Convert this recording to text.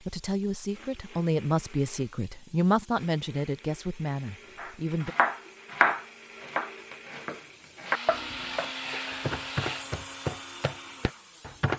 But to tell you a secret? Only it must be a secret. You must not mention it at Guestwood Manor. Even...